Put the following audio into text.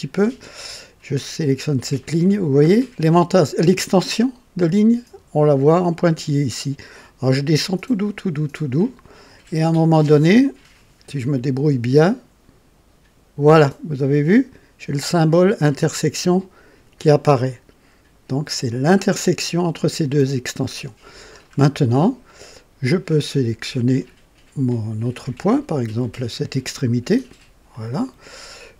petit peu. Je sélectionne cette ligne, vous voyez, l'extension de ligne, on la voit en pointillé ici. Alors je descends tout doux, tout doux, tout doux, et à un moment donné, si je me débrouille bien, voilà, vous avez vu, j'ai le symbole intersection qui apparaît. Donc c'est l'intersection entre ces deux extensions. Maintenant, je peux sélectionner mon autre point, par exemple cette extrémité, voilà.